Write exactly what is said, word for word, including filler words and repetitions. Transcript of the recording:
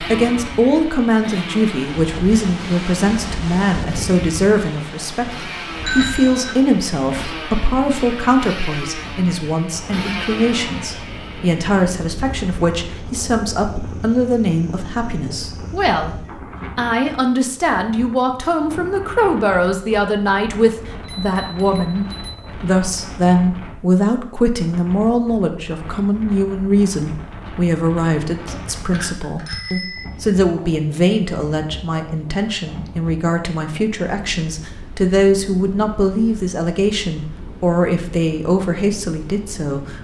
Against all commands of duty which reason represents to man as so deserving of respect, he feels in himself a powerful counterpoise in his wants and inclinations, the entire satisfaction of which he sums up under the name of happiness. Well, I understand you walked home from the Crowboroughs the other night with that woman. Thus, then, without quitting the moral knowledge of common human reason, we have arrived at its principle. Since it would be in vain to allege my intention in regard to my future actions to those who would not believe this allegation, or if they over hastily did so,